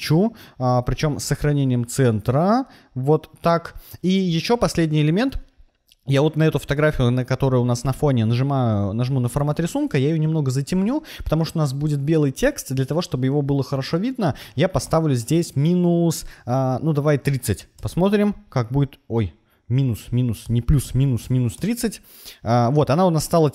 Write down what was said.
причем с сохранением центра, вот так. И еще последний элемент. Я вот на эту фотографию, на которую у нас на фоне, нажму на формат рисунка, я ее немного затемню, потому что у нас будет белый текст. Для того, чтобы его было хорошо видно, я поставлю здесь минус, ну давай 30. Посмотрим, как будет, ой, минус, не плюс, минус 30. Вот, она у нас стала